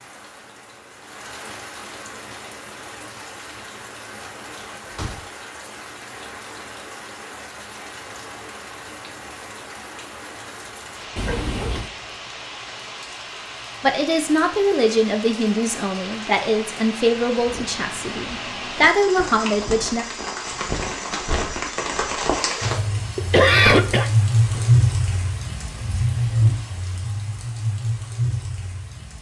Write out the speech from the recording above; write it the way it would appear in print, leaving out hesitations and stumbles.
But it is not the religion of the Hindus only that is unfavorable to chastity. That of Muhammad, which